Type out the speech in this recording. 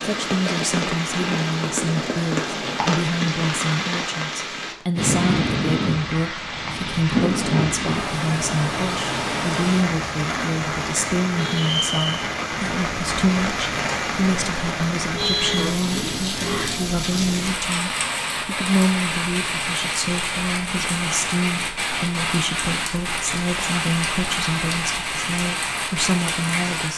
Such things are sometimes hidden among scenic groves and behind blossoming orchards, and the sound of the gurgling brook, if it came close to one spot behind a small bush, would be mingled for the ear with a despairing human song. That work was too much. He must have had hours of Egyptian longing to come back to loving and return. He could no more believe that he should so follow his own esteem, and that he should break both his legs and bring crutches and balls to his leg, were somewhat analogous